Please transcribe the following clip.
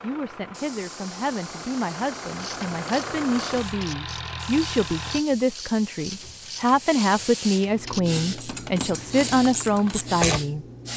You were sent hither from heaven to be my husband, and my husband you shall be. You shall be king of this country, half and half with me as queen, and shall sit on a throne beside me.